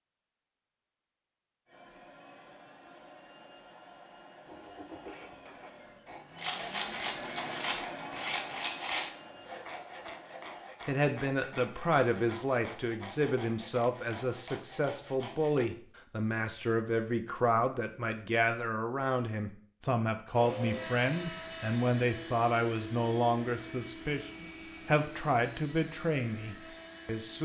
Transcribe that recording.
It had been the pride of his life to exhibit himself as a successful bully, the master of every crowd that might gather around him. Some have called me friend, and when they thought I was no longer suspicious, have tried to betray me.